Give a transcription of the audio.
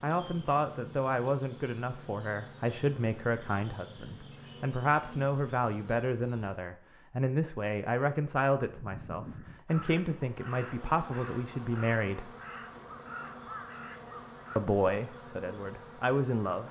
I often thought that though I wasn't good enough for her, I should make her a kind husband, and perhaps know her value better than another, and in this way I reconciled it to myself, and came to think it might be possible that we should be married." "A boy," said Edward. "I was in love,